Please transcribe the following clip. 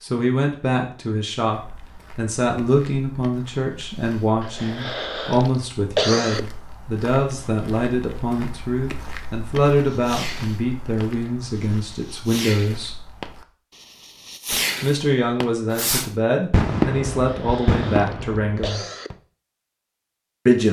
So he went back to his shop and sat looking upon the church and watching, almost with dread, the doves that lighted upon its roof and fluttered about and beat their wings against its windows. Mr. Young was then put to bed, and he slept all the way back to Wrangell.